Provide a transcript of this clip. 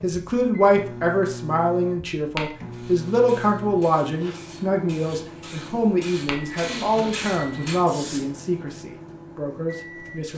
his secluded wife ever smiling and cheerful, his little comfortable lodgings, snug meals, and homely evenings had all the charms of novelty and secrecy. Brokers, Mr.